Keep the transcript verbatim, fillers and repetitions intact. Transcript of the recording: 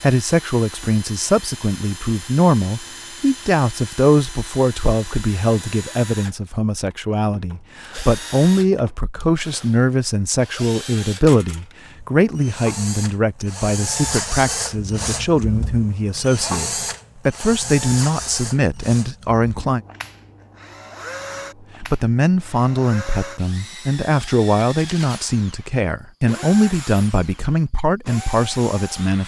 Had his sexual experiences subsequently proved normal, he doubts if those before twelve could be held to give evidence of homosexuality, but only of precocious nervous and sexual irritability, greatly heightened and directed by the secret practices of the children with whom he associated. At first they do not submit and are inclined, but the men fondle and pet them, and after a while they do not seem to care. It can only be done by becoming part and parcel of its manifestation.